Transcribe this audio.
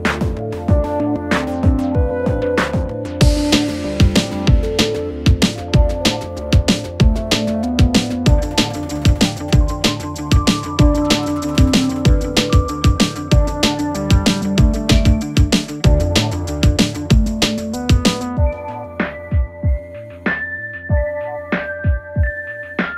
(no speech)